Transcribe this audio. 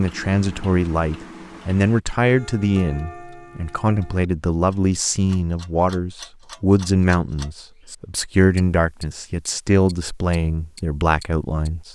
a transitory light, and then retired to the inn and contemplated the lovely scene of waters, woods, and mountains, obscured in darkness, yet still displaying their black outlines.